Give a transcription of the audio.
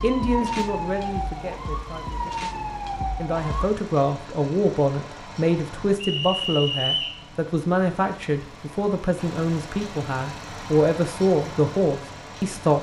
Indians do not readily forget their tribal differences, and I have photographed a war bonnet made of twisted buffalo hair that was manufactured before the present owner's people had or ever saw the horse. He stopped.